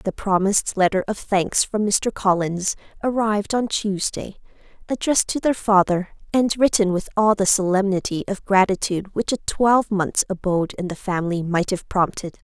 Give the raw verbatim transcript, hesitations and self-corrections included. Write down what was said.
The promised letter of thanks from Mister Collins arrived on Tuesday, addressed to their father and written with all the solemnity of gratitude which a twelve months' abode in the family might have prompted.